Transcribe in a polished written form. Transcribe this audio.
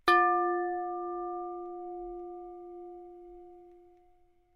(no speech)